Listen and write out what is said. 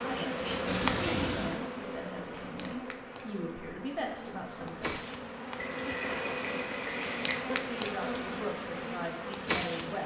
"I understand your pain," said Esmeralda. "You appear to be vexed about something." He slipped into the doctor's book that provides each day a wet